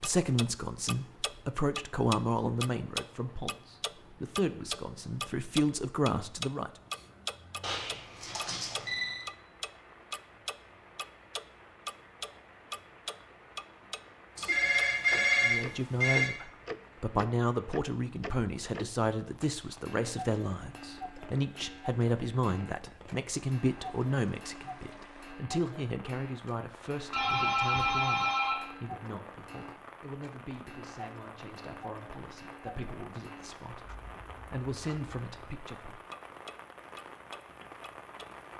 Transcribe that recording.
The 2nd Wisconsin approached Coamo along the main road from Ponce. The 3rd Wisconsin through fields of grass to the right. The edge of Niagara. But by now the Puerto Rican ponies had decided that this was the race of their lives, and each had made up his mind that Mexican bit or no Mexican bit, until he had carried his rider first into the town of Coamo. He would not be home. It will never be because Samoa changed our foreign policy that people will visit the spot, and will send from it a picture.